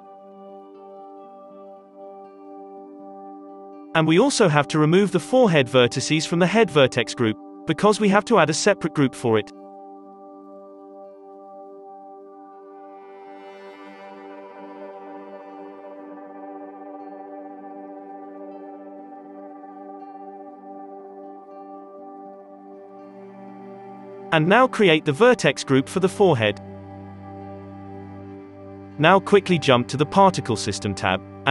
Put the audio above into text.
And we also have to remove the forehead vertices from the head vertex group, because we have to add a separate group for it. And now create the vertex group for the forehead. Now quickly jump to the Particle System tab,